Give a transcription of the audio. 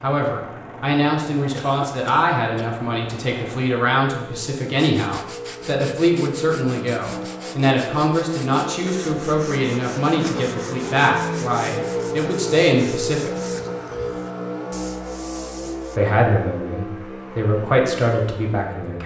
However, I announced in response that I had enough money to take the fleet around to the Pacific anyhow, that the fleet would certainly go, and that if Congress did not choose to appropriate enough money to get the fleet back, why, it would stay in the Pacific. They had no memory. They were quite startled to be back in their